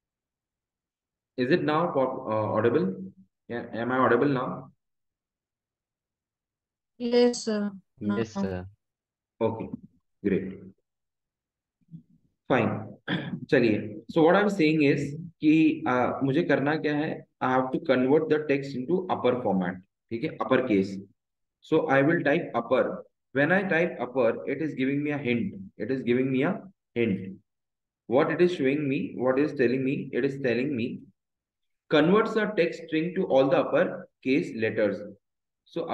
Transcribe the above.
Is it now audible? Yeah, am I audible now? Yes, sir. Yes, sir. Okay, great. Fine. चलिए. So what I'm saying is कि मुझे करना क्या है? I have to convert the text into upper format. ठीक है? Upper case. So I will type upper. When I type upper, it is giving me a hint. It is giving me a hint. What it is showing me, what it is telling me, it is telling me converts a text string to all the upper case letters. So